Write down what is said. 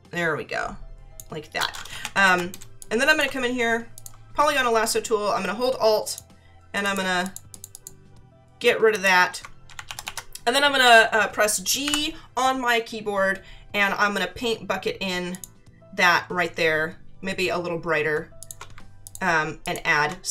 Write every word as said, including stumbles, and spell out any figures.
There we go. Like that. Um, and then I'm going to come in here, polygonal lasso tool. I'm going to hold Alt, and I'm going to get rid of that. And then I'm going to uh, press G on my keyboard, and I'm going to paint bucket in that right there, maybe a little brighter, um, and add